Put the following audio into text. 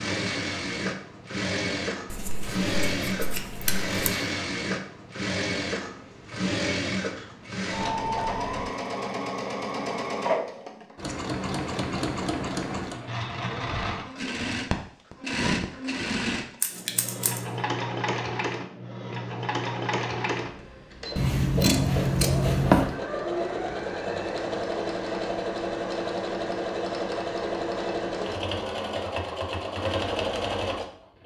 (no speech)